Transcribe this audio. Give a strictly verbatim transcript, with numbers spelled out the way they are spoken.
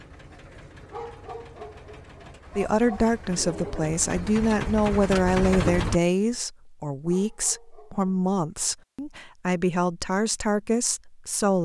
The utter darkness of the place, I do not know whether I lay there days or weeks or months. I beheld Tars Tarkas, Solus,